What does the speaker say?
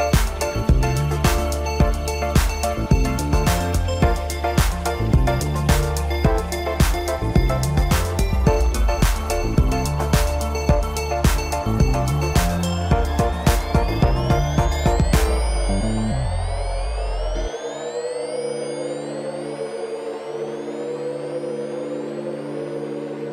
(no speech)